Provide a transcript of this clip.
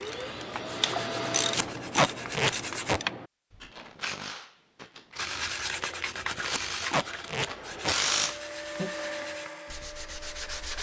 (no speech)